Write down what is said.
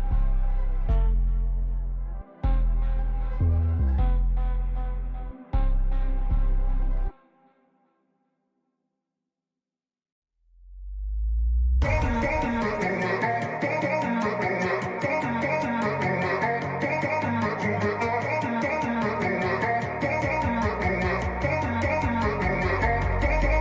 (no speech)